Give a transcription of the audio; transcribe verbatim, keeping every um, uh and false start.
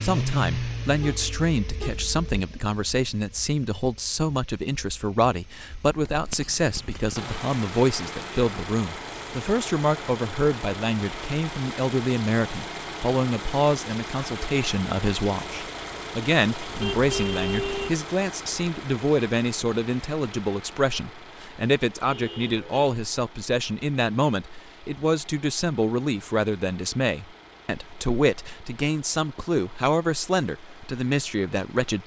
some time, Lanyard strained to catch something of the conversation that seemed to hold so much of interest for Roddy, but without success because of the hum of voices that filled the room. The first remark overheard by Lanyard came from the elderly American, following a pause and a consultation of his watch. Again, embracing Lanyard, his glance seemed devoid of any sort of intelligible expression, and if its object needed all his self-possession in that moment, it was to dissemble relief rather than dismay, and, to wit, to gain some clue, however slender, to the mystery of that wretched